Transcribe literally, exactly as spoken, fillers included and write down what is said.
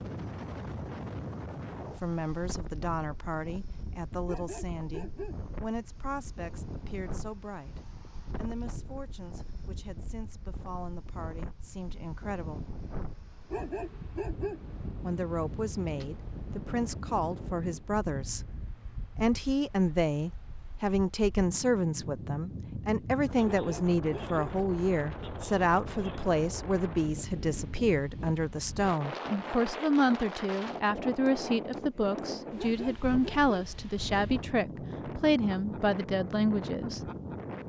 from members of the Donner Party at the Little Sandy, when its prospects appeared so bright, and the misfortunes which had since befallen the party seemed incredible. When the rope was made, the prince called for his brothers, and he and they, having taken servants with them, and everything that was needed for a whole year, set out for the place where the bees had disappeared under the stone. In the course of a month or two, after the receipt of the books, Jude had grown callous to the shabby trick played him by the dead languages.